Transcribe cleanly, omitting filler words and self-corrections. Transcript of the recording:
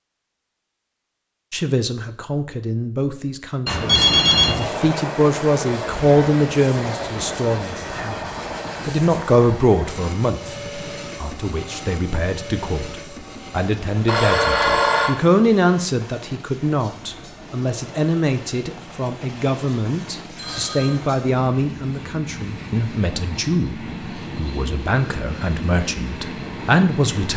Bolshevism had conquered in both these countries, and the defeated bourgeoisie called on the Germans to restore them to power. They did not go abroad for a month, after which they repaired to court and attended their duty. Buchanan answered that he could not, unless it emanated from a government sustained by the army and the country. Met a Jew, who was a banker and merchant, and was returned